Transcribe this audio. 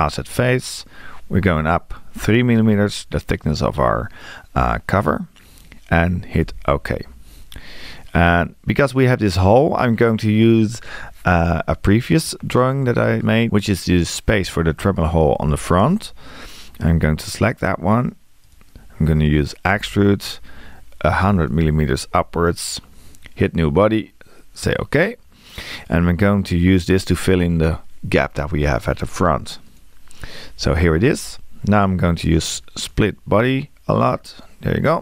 asset face. We're going up 3 millimeters, the thickness of our cover, and hit OK. And because we have this hole, I'm going to use a previous drawing that I made, which is the space for the treble hole on the front. I'm going to select that one. I'm going to use extrude 100 millimeters upwards, hit new body, say OK. And we're going to use this to fill in the gap that we have at the front. So here it is. Now I'm going to use split body a lot. There you go.